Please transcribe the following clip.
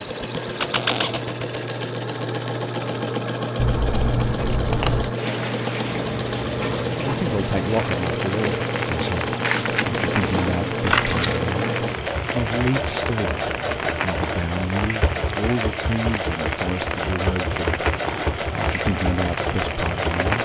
I think we'll take Rocket off the wall, as I said, after thinking about this part of the world. Of late still, after down nearly all the trees in the forest that we rode through, after thinking about this part of the world.